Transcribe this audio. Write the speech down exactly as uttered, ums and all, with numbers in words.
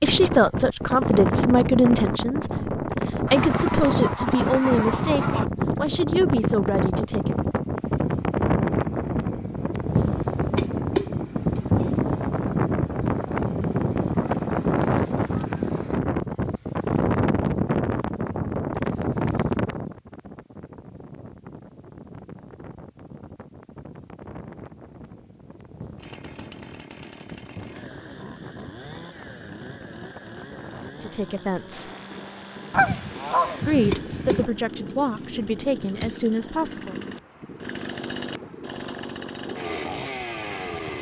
If she felt such confidence in my good intentions, and could suppose it to be only a mistake, why should you be so ready to take it? To take offense. Agreed that the projected walk should be taken as soon as possible.